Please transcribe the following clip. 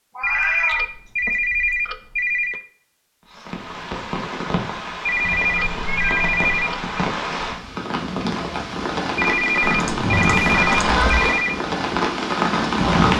(no speech)